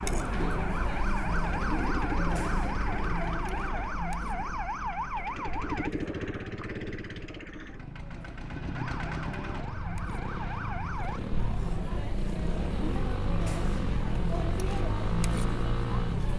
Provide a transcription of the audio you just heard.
(no speech)